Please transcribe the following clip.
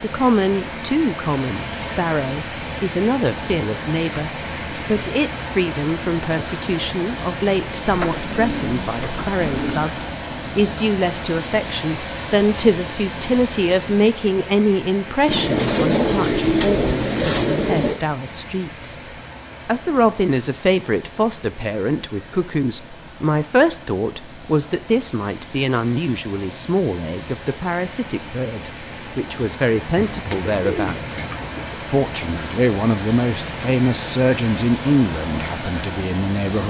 The common, too common, sparrow is another fearless neighbour, but its freedom from persecution, of late somewhat threatened by sparrow clubs, is due less to affection than to the futility of making any impression on such hordes as infest our streets. As the robin is a favourite foster parent with cuckoos, my first thought was that this might be an unusually small egg of the parasitic bird, which was very plentiful thereabouts. Fortunately, one of the most famous surgeons in England happened to be in the neighbourhood